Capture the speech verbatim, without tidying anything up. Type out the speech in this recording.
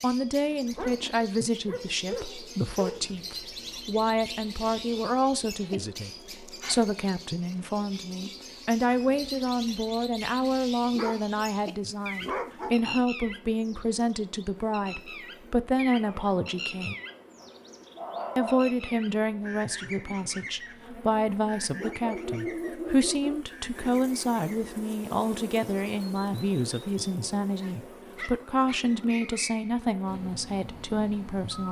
On the day in which I visited the ship, the fourteenth, Wyatt and party were also to visit it, so the captain informed me, and I waited on board an hour longer than I had designed, in hope of being presented to the bride, but then an apology came. I avoided him during the rest of the passage, by advice of the captain, who seemed to coincide with me altogether in my views of his insanity, but cautioned me to say nothing on this head to any person